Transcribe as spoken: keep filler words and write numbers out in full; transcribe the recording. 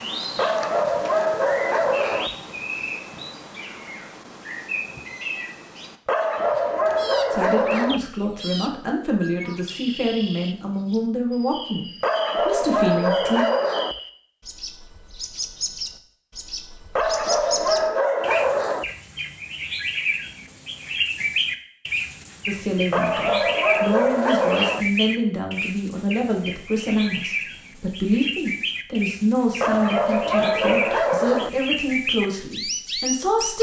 Saddle almost clothes were not unfamiliar to the seafaring men among whom they were walking. Mister Feeney, too, the sailor went on, lowering his voice and bending down to be on a level with Chrysanthemum. But believe me, there is no sound you can tell, for I observed everything closely and saw still